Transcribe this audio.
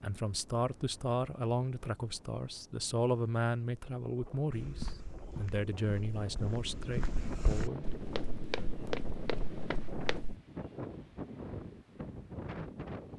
And from star to star, along the track of stars, the soul of a man may travel with more ease, and there the journey lies no more straight forward.